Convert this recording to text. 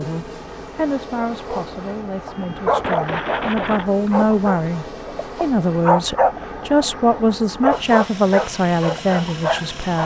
little, and as far as possible less mental strain, and above all no worry. In other words, just what was as much out of Alexey Alexandrovitch's power